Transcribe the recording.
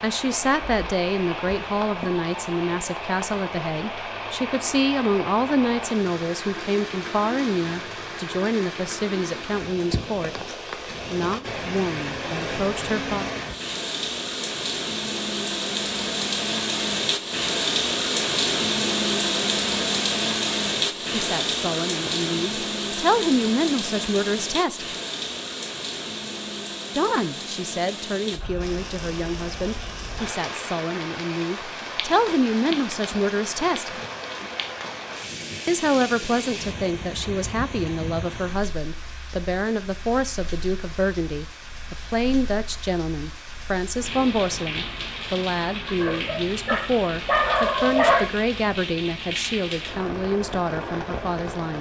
As she sat that day in the great hall of the knights in the massive castle at The Hague, she could see, among all the knights and nobles who came from far and near to join in the festivities at Count William's court, not one that approached her father. He sat sullen and unmoved. "Tell him you meant no such murderous test." "John," she said, turning appealingly to her young husband, who sat sullen and unmoved, "tell him you meant no such murderous test." It is, however, pleasant to think that she was happy in the love of her husband, the Baron of the Forests of the Duke of Burgundy, a plain Dutch gentleman, Francis von Borselen, the lad who, years before, had furnished the grey gabardine that had shielded Count William's daughter from her father's line.